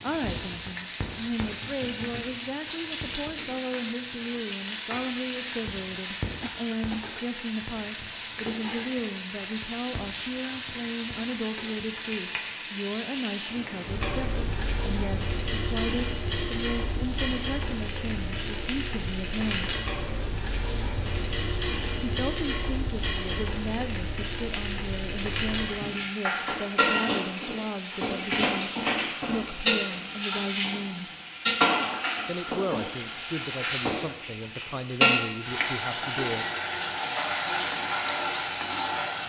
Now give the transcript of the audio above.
All right, Duncan. I am afraid you are exactly what the poor fellow in his delirium solemnly asseverated, and, resting apart, it is in delirium that we tell our pure, plain, unadulterated truth. You're a nicely covered shepherd, and yet the slightest, the most infinitesimal thing is instantly at hand. He felt instinctively it was madness to sit on here in the paragliding mist that had gathered in clogs above the dunes, look pale in the rising moon. Then it were, I think, good that I tell you something of the kind of enemy with which we have to deal.